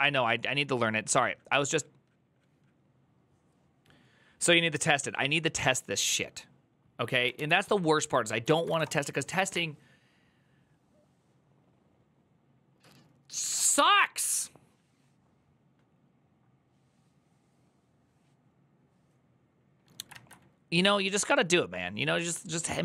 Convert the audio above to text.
I know. I need to learn it. Sorry. I was just... So you need to test it. I need to test this shit. Okay? And that's the worst part is I don't want to test it because testing sucks. You know, you just got to do it, man. You know, just